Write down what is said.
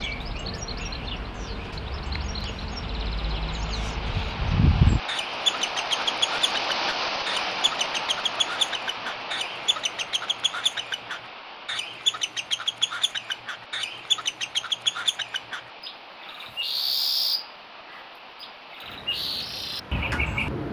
(no speech)